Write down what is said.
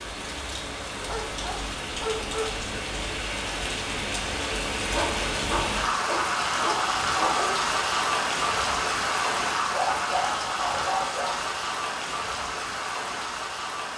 (no speech)